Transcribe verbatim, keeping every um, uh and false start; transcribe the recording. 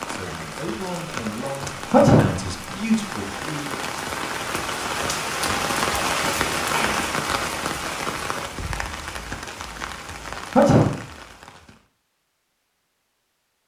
So the oval and long fundamentals, beautiful. What?